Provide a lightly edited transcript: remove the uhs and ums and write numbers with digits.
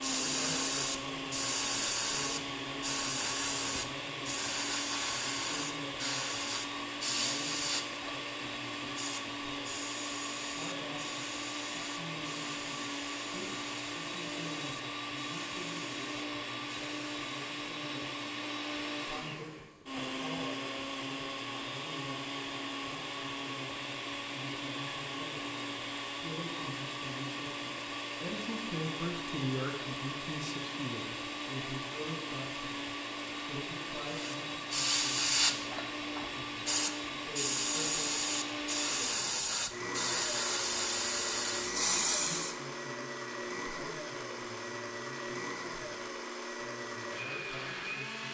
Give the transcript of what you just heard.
Edison transfers to New York in 1861 with his brother Francis, where he tries to be successful before the Civil War.